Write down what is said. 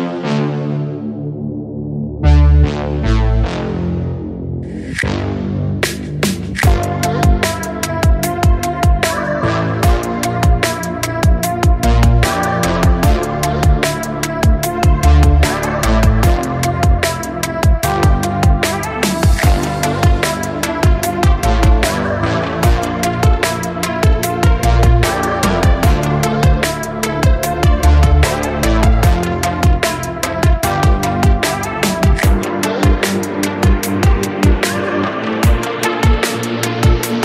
(no speech)